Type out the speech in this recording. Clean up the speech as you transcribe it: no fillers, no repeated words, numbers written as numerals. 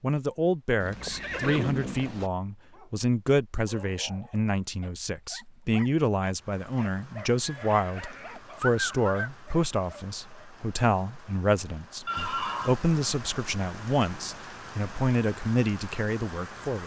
One of the old barracks, 300 feet long, was in good preservation in 1906, being utilized by the owner, Joseph Wild, for a store, post office, hotel, and residence. Opened the subscription at once and appointed a committee to carry the work forward.